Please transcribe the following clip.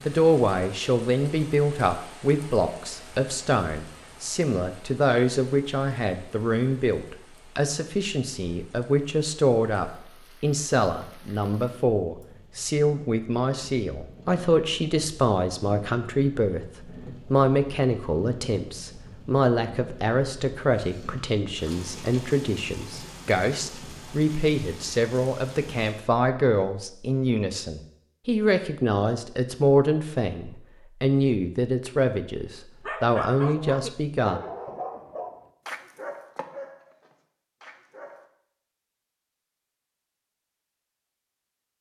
The doorway shall then be built up with blocks of stone, similar to those of which I had the room built, a sufficiency of which are stored up in cellar number 4, sealed with my seal. I thought she despised my country birth, my mechanical attempts, my lack of aristocratic pretensions and traditions. Ghost, repeated several of the campfire girls in unison. He recognised its mordant fang, and knew that its ravages, though only just begun,